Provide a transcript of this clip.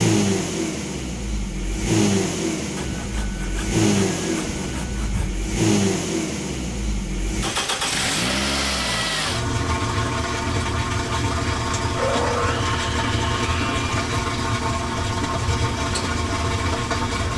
(no speech)